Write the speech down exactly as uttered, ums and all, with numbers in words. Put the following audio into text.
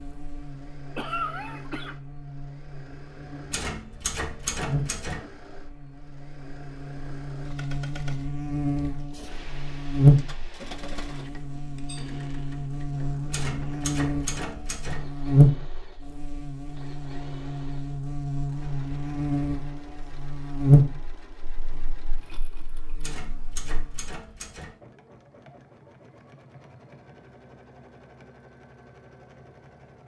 (no speech)